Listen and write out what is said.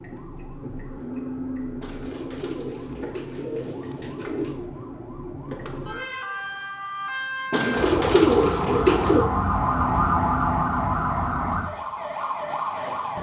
(no speech)